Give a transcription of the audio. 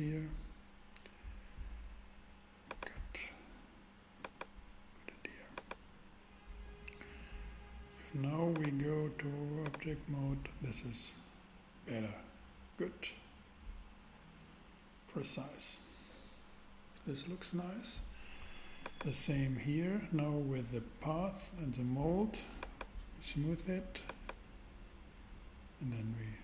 here. Cut. Put it here. If now we go to object mode, this is better. Good. Precise. This looks nice. The same here, now with the path and the mold. Smooth it. And then we